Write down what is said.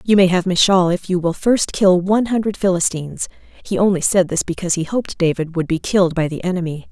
You may have Michal if you will first kill 100 Philistines." He only said this because he hoped David would be killed by the enemy.